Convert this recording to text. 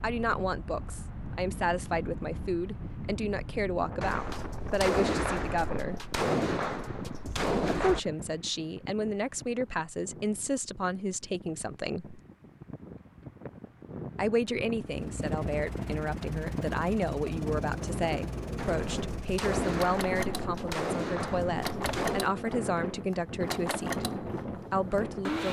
I do not want books. I am satisfied with my food and do not care to walk about, but I wish to see the governor. Approach him, said she, and when the next waiter passes, insist upon his taking something. I wager anything, said Albert, interrupting her, that I know what you were about to say. Approached, paid her some well-merited compliments on her toilette, and offered his arm to conduct her to a seat. Albert looked